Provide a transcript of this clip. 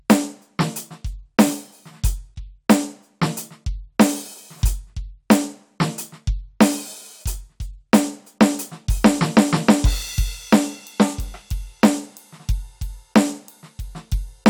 (no speech)